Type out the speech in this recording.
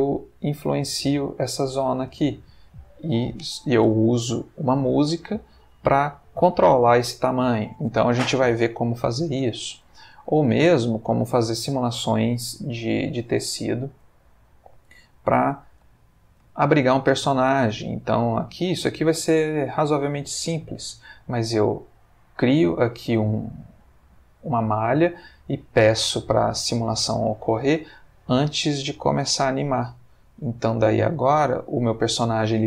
eu influencio essa zona aqui e eu uso uma música para controlar esse tamanho. Então a gente vai ver como fazer isso, ou mesmo como fazer simulações de tecido para abrigar um personagem. Então aqui, isso aqui vai ser razoavelmente simples, mas eu crio aqui uma malha e peço para a simulação ocorrer antes de começar a animar. Então daí agora o meu personagem